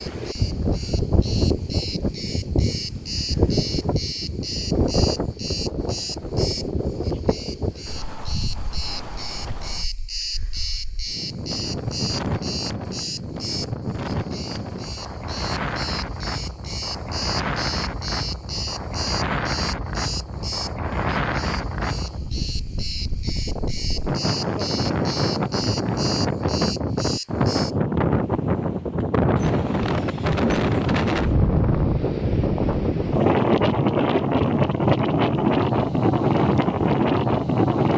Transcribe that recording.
(no speech)